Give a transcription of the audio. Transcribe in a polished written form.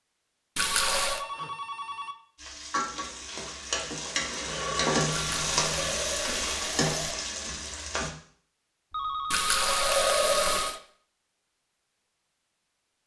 (no speech)